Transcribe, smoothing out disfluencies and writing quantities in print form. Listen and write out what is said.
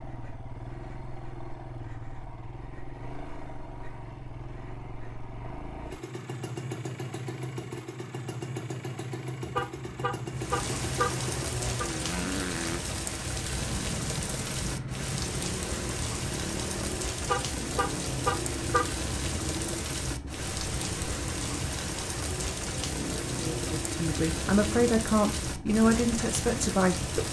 I'm afraid I can't. You know, I didn't expect to buy